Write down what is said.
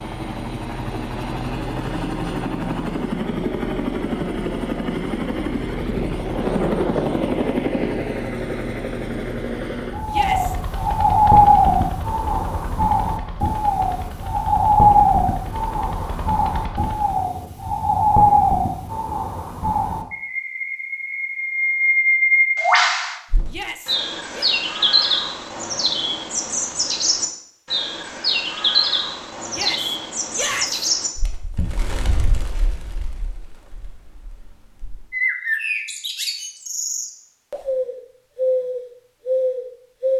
(no speech)